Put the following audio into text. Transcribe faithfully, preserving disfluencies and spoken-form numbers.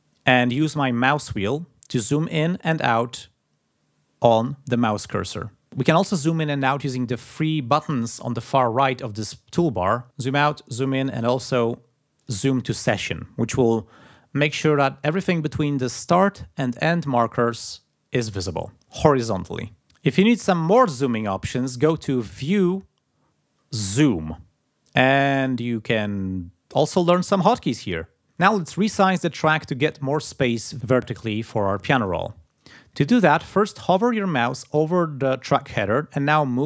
and use my mouse wheel to zoom in and out on the mouse cursor. We can also zoom in and out using the three buttons on the far right of this toolbar. Zoom out, zoom in, and also zoom to session, which will make sure that everything between the start and end markers is visible horizontally. If you need some more zooming options, go to View, Zoom, and you can also learn some hotkeys here. Now let's resize the track to get more space vertically for our piano roll. To do that, first hover your mouse over the track header and now move